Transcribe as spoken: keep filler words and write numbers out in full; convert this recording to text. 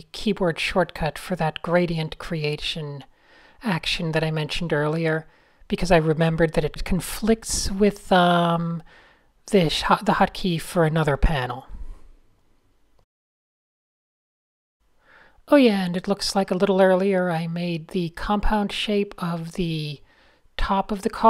keyboard shortcut for that gradient creation action that I mentioned earlier, because I remembered that it conflicts with um, the, the hotkey for another panel. Oh yeah, and it looks like a little earlier I made the compound shape of the top of the card.